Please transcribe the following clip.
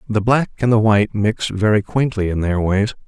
The black and the white mix very quaintly in their ways.